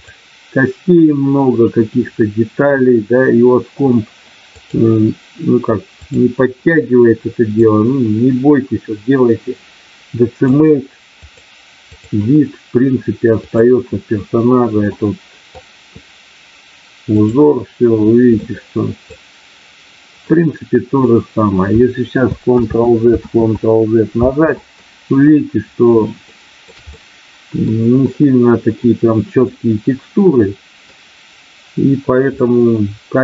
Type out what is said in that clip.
костей много, каких-то деталей, да, и вот комп, ну как, не подтягивает это дело. Ну, не бойтесь, вот делайте Decimate, вид в принципе остается персонажа, это вот узор, все, вы видите, что в принципе то же самое. Если сейчас Ctrl-Z нажать, вы видите, что не сильно такие прям четкие текстуры, и поэтому